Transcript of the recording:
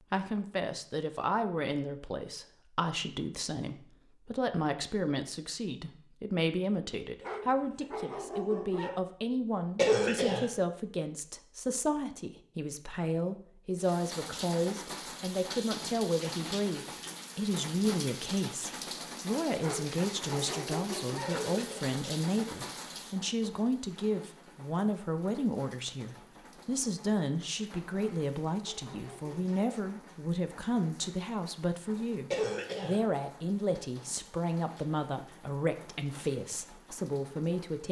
I confess that if I were in their place, I should do the same. But let my experiment succeed. It may be imitated. How ridiculous it would be of anyone to set herself against society. He was pale, his eyes were closed, and they could not tell whether he breathed. It is really a case. Laura is engaged to Mr. Dalzell, her old friend and neighbor, and she is going to give one of her wedding orders here. Mrs. Dunn should be greatly obliged to you, for we never would have come to the house but for you. Thereat in Letty sprang up the mother, erect and fierce. Possible for me to attend